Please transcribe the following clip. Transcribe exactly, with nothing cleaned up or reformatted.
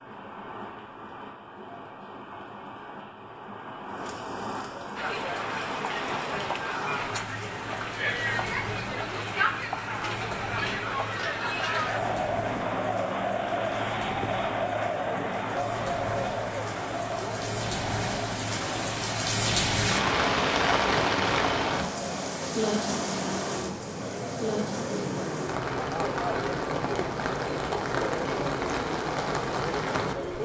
(no speech)